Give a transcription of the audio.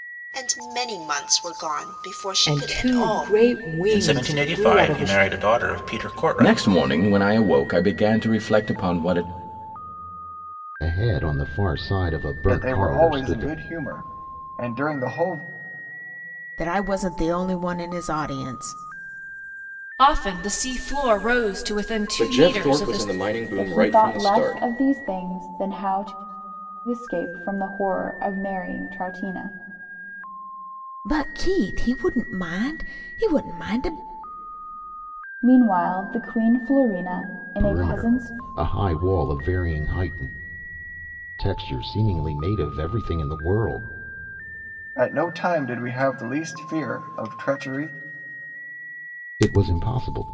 And many months were gone before she could at all. In 1785, he married a daughter of Peter Courtright. Next morning, when I awoke, I began to reflect upon what had ahead on the far side of a burnt. But they were always in good humor, and during the whole that I wasn't the only one in his audience. Often the sea floor rose to within 2 meters of Jeff Thorpe was in the mining boom right from the start. He thought less of these things than how to escape from the horror of marrying Troutina. But Keith, he wouldn't mind. He wouldn't mind a... Meanwhile, the Queen Florina, in a peasant's... a high wall of varying height and texture seemingly made of everything in the world. At no time did we have the least fear of treachery. It was impossible